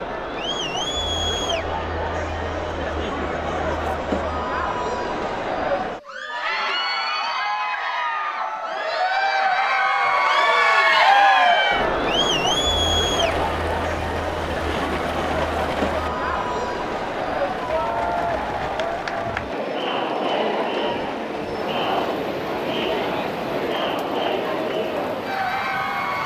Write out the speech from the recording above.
(no speech)